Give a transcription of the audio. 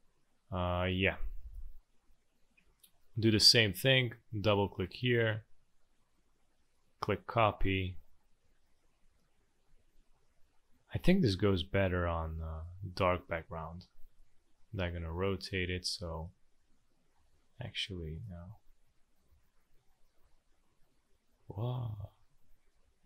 Yeah. Do the same thing, double click here, click copy. I think this goes better on dark background. I'm gonna rotate it, so actually no. Wow.